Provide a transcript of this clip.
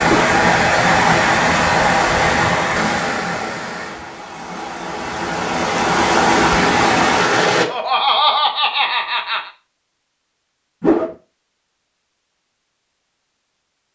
(no speech)